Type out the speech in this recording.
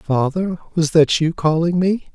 "Father, was that you calling me?"